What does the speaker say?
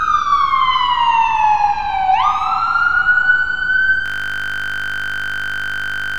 (no speech)